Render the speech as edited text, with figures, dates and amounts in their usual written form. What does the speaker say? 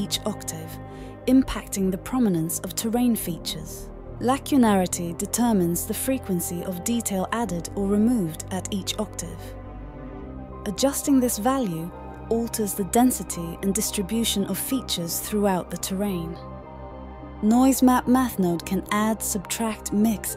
each octave, impacting the prominence of terrain features. Lacunarity determines the frequency of detail added or removed at each octave. Adjusting this value alters the density and distribution of features throughout the terrain. Noise Map Math Node can add, subtract, mix,